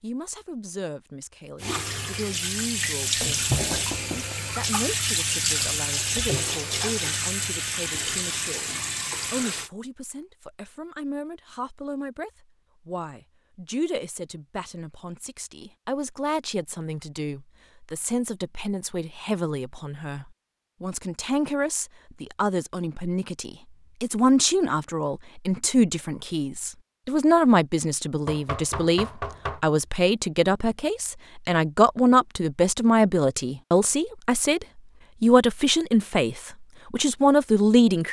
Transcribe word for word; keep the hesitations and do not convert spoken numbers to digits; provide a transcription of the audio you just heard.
You must have observed, Miss Cayley, with your usual caution, that most of the sitters allow the sugar to fall through them onto the table prematurely. Only forty percent for Ephraim, I murmured, half below my breath. Why, Judah is said to batten upon sixty. I was glad she had something to do. The sense of dependence weighed heavily upon her. One's cantankerous, the other's only pernickety. It's one tune, after all, in two different keys. It was none of my business to believe or disbelieve. I was paid to get up her case, and I got one up to the best of my ability. Elsie, I said, you are deficient in faith, which is one of the leading